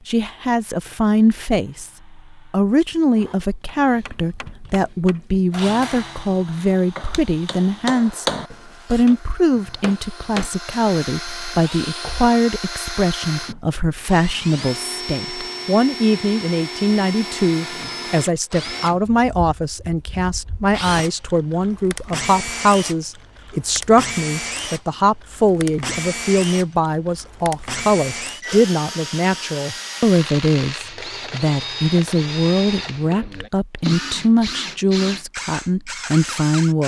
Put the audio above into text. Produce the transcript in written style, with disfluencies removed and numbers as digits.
She has a fine face, originally of a character that would be rather called very pretty than handsome, but improved into classicality by the acquired expression of her fashionable state. One evening in 1892, as I stepped out of my office and cast my eyes toward one group of hop houses, it struck me that the hop foliage of a field nearby was off-color, did not look natural. Or if it is, that it is a world wrapped up in too much jeweler's cotton and fine wool.